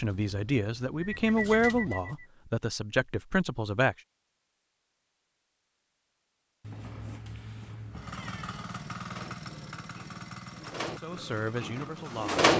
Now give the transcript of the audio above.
of these ideas that we became aware of a law that the subjective principles of action so serve as universal laws.